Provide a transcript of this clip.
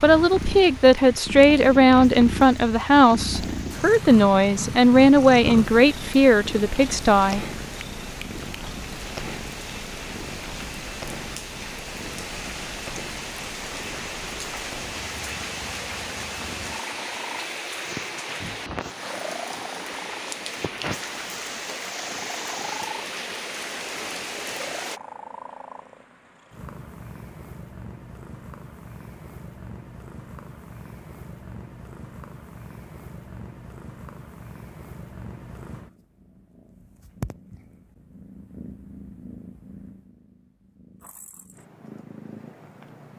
But a little pig that had strayed around in front of the house heard the noise and ran away in great fear to the pigsty.